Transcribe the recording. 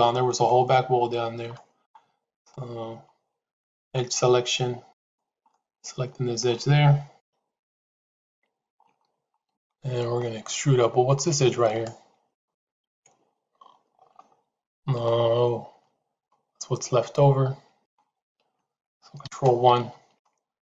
down. There was a whole back wall down there. Edge selection, selecting this edge there. And we're going to extrude up. Well, what's this edge right here? No, that's what's left over. So Control 1,